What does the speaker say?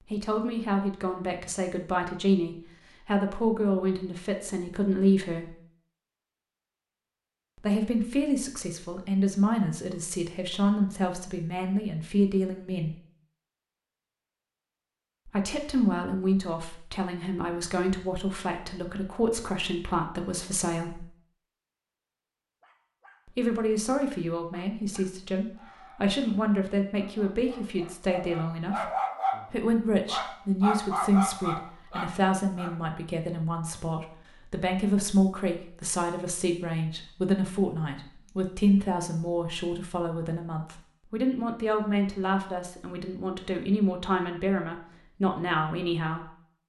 He told me how he'd gone back to say goodbye to Jeannie, how the poor girl went into fits and he couldn't leave her. They have been fairly successful, and as miners, it is said, have shown themselves to be manly and fair-dealing men. I tipped him well and went off, telling him I was going to Wattle Flat to look at a quartz crushing plant that was for sale. "Everybody is sorry for you, old man," he says to Jim. "I shouldn't wonder if they'd make you a beak if you'd stayed there long enough." It went rich, the news would soon spread, and 1,000 men might be gathered in one spot, the bank of a small creek, the side of a steep range, within a fortnight, with 10,000 more sure to follow within a month. We didn't want the old man to laugh at us, and we didn't want to do any more time in Berrima, not now anyhow.